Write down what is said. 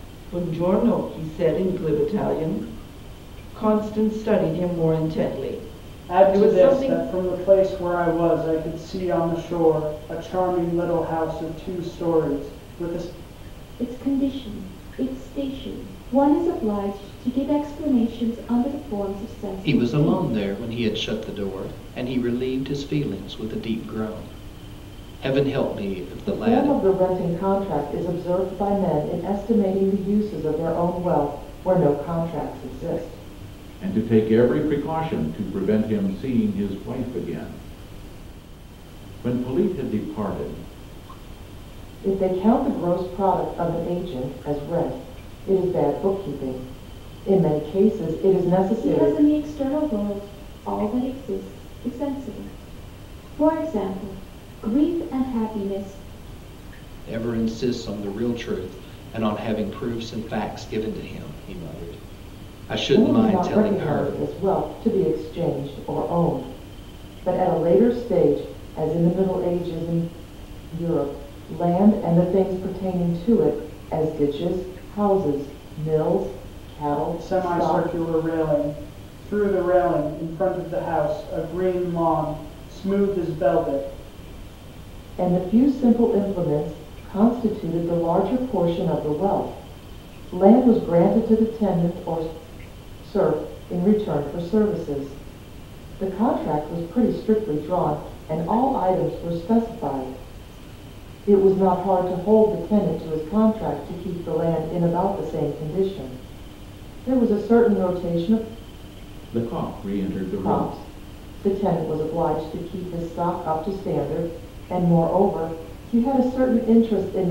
"Buongiorno," he said in glib Italian. Constance studied him more intently. Add to this that from the place where I was, I could see on the shore a charming little house of 2 stories with its condition, its station. One is obliged to give explanations under the forms of sense. He was alone there when he had shut the door, and he relieved his feelings with a deep groan. Heaven help me if the lad... The form of the renting contract is observed by men in estimating the uses of their own wealth where no contracts exist. And to take every precaution to prevent him seeing his wife again. When Polyte had departed... If they count the gross product of an agent as rent, it is bad bookkeeping. In many cases, it is necessary... Because in the external world, all that exists is sensible. For example, grief and happiness... Ever insists on the real truth and on having proofs and facts given to him, he muttered. I shouldn't mind telling her. As wealth to be exchanged or owned. But at a later stage, as in the Middle Ages in Europe, land and the things pertaining to it, as ditches, houses, mills, cattle, semicircular railing. Through the railing, in front of the house, a green lawn, smooth as velvet. And the few simple implements constituted the larger portion of the wealth. Land was granted to the tenant or serf in return for services. The contract was pretty strictly drawn, and all items were specified. It was not hard to hold the tenant to his contract to keep the land in about the same condition. There was a certain rotation of... The cock re-entered the room. The tenant was obliged to keep his stock up to standard, and moreover, he had a certain interest in